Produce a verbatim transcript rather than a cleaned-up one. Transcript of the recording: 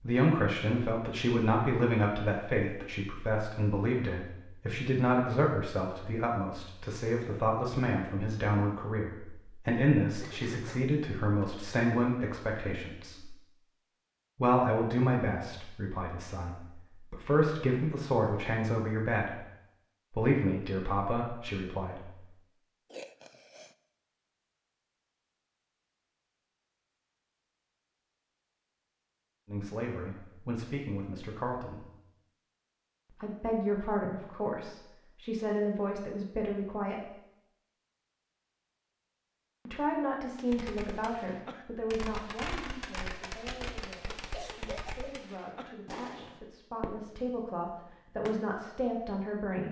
The young Christian felt that she would not be living up to that faith that she professed and believed in if she did not exert herself to the utmost to save the thoughtless man from his downward career, and in this she succeeded to her most sanguine expectations. "Well, I will do my best," replied his son, "but first give me the sword which hangs over your bed." "Believe me, dear papa," she replied, slavery when speaking with Mister Carleton. "I beg your pardon, of course," she said in a voice that was bitterly quiet. She tried not to seem to look about her, but there was not one detail of the veil of the room, from the faded rug to the patched but spotless tablecloth, that was not stamped on her brain.